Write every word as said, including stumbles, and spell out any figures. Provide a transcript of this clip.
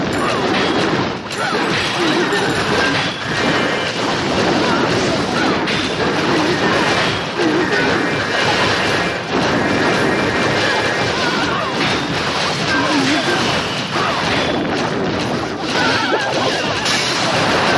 (no speech)